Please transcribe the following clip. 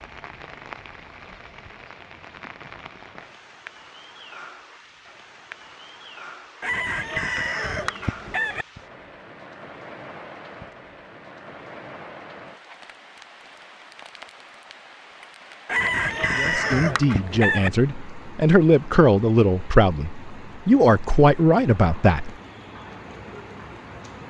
Indeed, Jo answered, and her lip curled a little proudly. You are quite right about that.